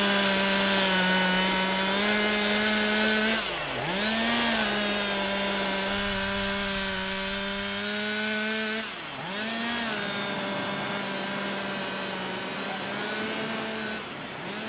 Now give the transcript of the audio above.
(no speech)